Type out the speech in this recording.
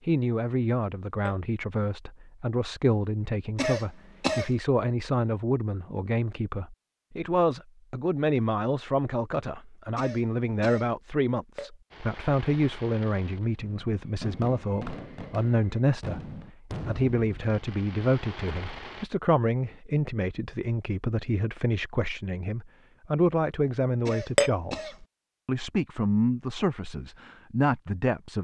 He knew every yard of the ground he traversed, and was skilled in taking cover, if he saw any sign of woodman or gamekeeper. It was a good many miles from Calcutta, and I'd been living there about 3 months. That found her useful in arranging meetings with Mrs. Mellethorpe, unknown to Nesta, and he believed her to be devoted to him. Mr. Cromering intimated to the innkeeper that he had finished questioning him, and would like to examine the way to Charles. Speak from the surfaces, not the depths of